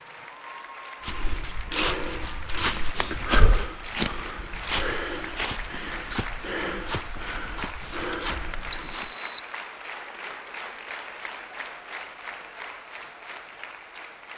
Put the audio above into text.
(no speech)